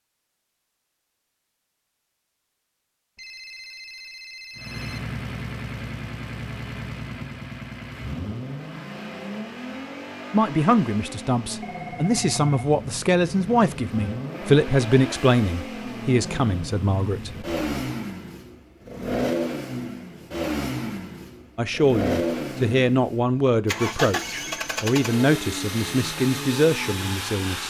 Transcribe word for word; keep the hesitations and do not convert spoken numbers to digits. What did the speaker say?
Might be hungry, Mister Stubbs, and this is some of what the skeleton's wife give me. Philip has been explaining. He is coming, said Margaret. I assure you to hear not one word of reproach, or even notice of Miss Miskin's desertion in this illness.